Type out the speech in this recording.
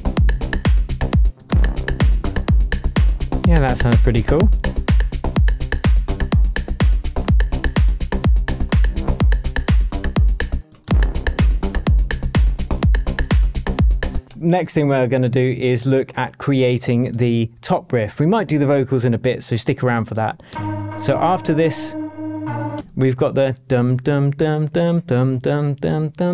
Yeah, that sounds pretty cool. Next thing we're going to do is look at creating the top riff. We might do the vocals in a bit, so stick around for that. So after this, we've got the dum dum dum dum dum dum dum dum.